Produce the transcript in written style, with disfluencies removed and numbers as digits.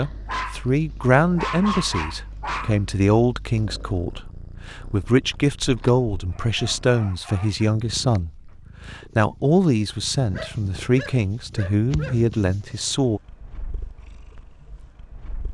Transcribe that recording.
3 grand embassies came to the old king's court, with rich gifts of gold and precious stones for his youngest son. Now all these were sent from the 3 kings to whom he had lent his sword.